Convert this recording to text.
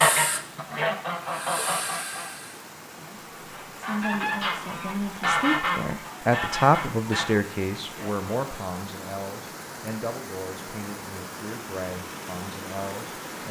At the top of the staircase were more palms and L's and double doors painted in clear gray, palms and L's.